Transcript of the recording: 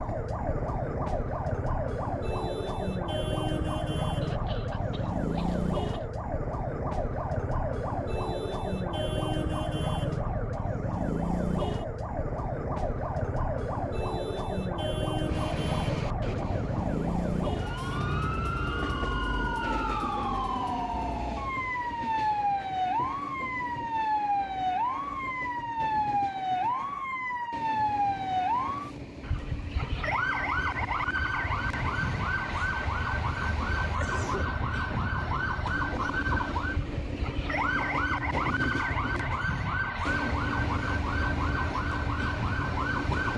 (no speech)